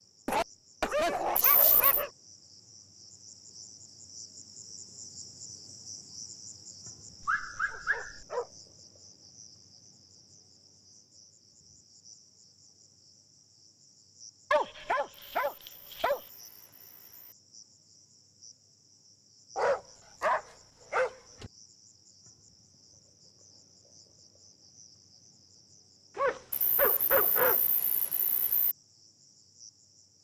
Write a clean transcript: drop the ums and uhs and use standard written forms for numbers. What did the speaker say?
(no speech)